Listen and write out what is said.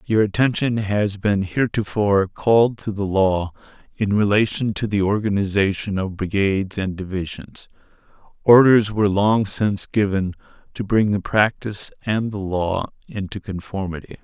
Your attention has been heretofore called to the law in relation to the organization of brigades and divisions. Orders were long since given to bring the practice and the law into conformity.